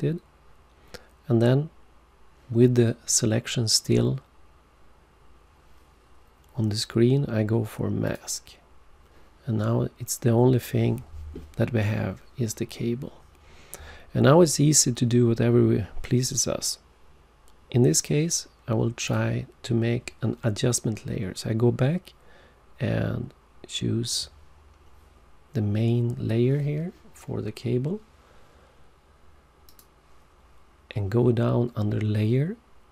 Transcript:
selected, and then with the selection still on the screen, I go for mask, and now it's the only thing that we have is the cable. And now it's easy to do whatever pleases us. In this case, I will try to make an adjustment layer. So I go back and choose the main layer here for the cable, and go down under layer